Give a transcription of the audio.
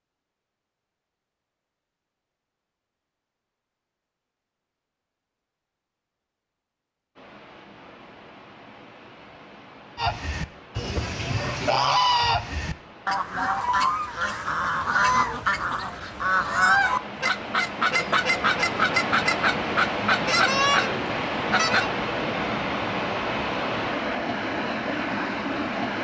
(no speech)